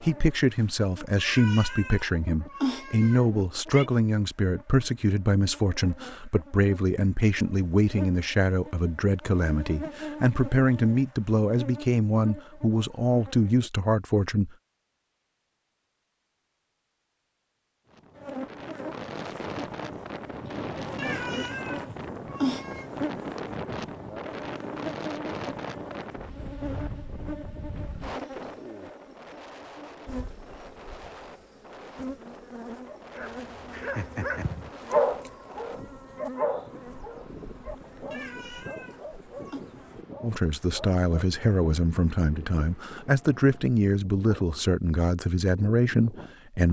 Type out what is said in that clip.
He pictured himself as she must be picturing him, a noble, struggling young spirit persecuted by misfortune, but bravely and patiently waiting in the shadow of a dread calamity, and preparing to meet the blow as became one who was all too used to hard fortune. Alters the style of his heroism from time to time, as the drifting years belittle certain gods of his admiration, and